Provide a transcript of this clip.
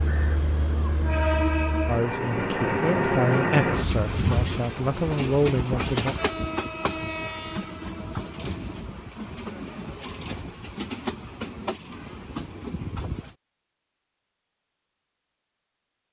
R is indicated by an X just like that lateral rolling of the body.